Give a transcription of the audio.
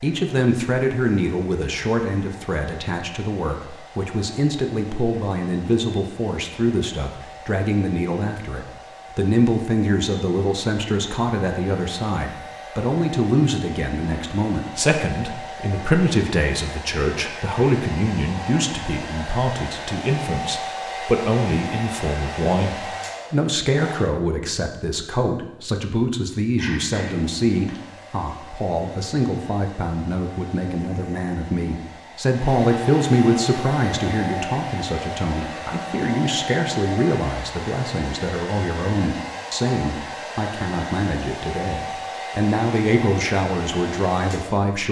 Each of them threaded her needle with a short end of thread attached to the work, which was instantly pulled by an invisible force through the stuff, dragging the needle after it. The nimble fingers of the little seamstress caught it at the other side, but only to lose it again the next moment. Second, in the primitive days of the Church, the Holy Communion used to be imparted to infants, but only in the form of wine. No scarecrow would accept this coat. Such boots as these you seldom see. Ah, Paul, a single 5-pound note would make another man of me. Said Paul, it fills me with surprise to hear you talk in such a tone. I fear you scarcely realize the blessings that are all your own. Saying, I cannot manage it today. And now the April showers were dry, the 5